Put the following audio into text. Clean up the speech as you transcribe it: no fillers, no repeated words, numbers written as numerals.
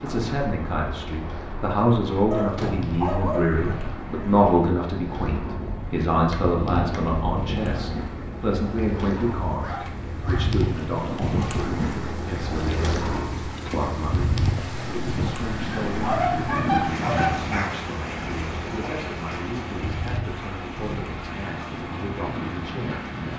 It's a saddening kind of street. The houses are old enough to be mean and dreary, but not old enough to be quaint. His eyes fell at last on an odd chest, pleasantly and quaintly carved, which stood in a dark corner of the room, pensively meditating, while muttering. It was a strange stone, smashed stone, too. To the best of my belief, it was cast at some important event's hand, as if he were rocking in a chair.